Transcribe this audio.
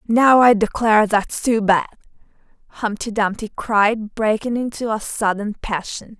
Now I declare that's too bad," Humpty Dumpty cried, breaking into a sudden passion.